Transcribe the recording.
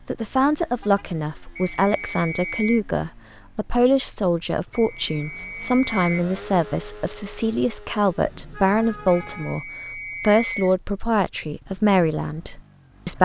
that the founder of Luckenough was Alexander Kaluga, a Polish soldier of fortune, sometime in the service of Sir Cecilius Calvert, Baron of Baltimore, First Lord Proprietary of Maryland.